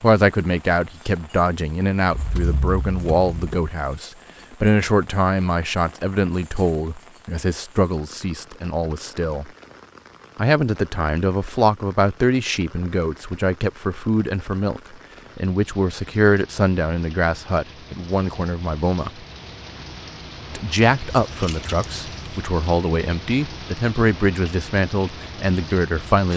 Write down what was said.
Far as I could make out, he kept dodging in and out through the broken wall of the goat house, but in a short time my shots evidently told, as his struggles ceased and all was still. I happened at the time to have a flock of about 30 sheep and goats, which I kept for food and for milk, and which were secured at sundown in the grass hut at one corner of my boma. Jacked up from the trucks, which were hauled away empty, the temporary bridge was dismantled, and the girder finally